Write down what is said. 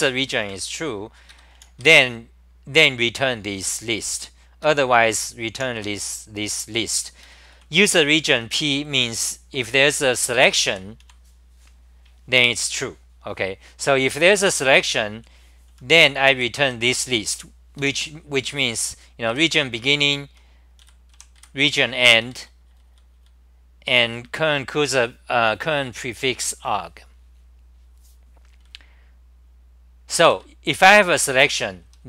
the region is true, then return this list. Otherwise, return this list. User region P means if there's a selection, then it's true. Okay, so if there's a selection, then I return this list, which means, you know, region beginning, region end, and current prefix arg. So if I have a selection,